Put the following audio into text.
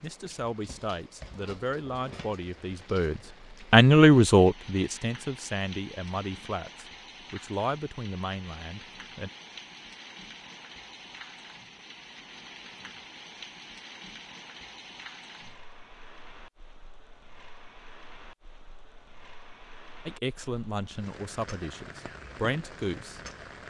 Mr. Selby states that a very large body of these birds annually resort to the extensive sandy and muddy flats which lie between the mainland and make excellent luncheon or supper dishes. Brent goose.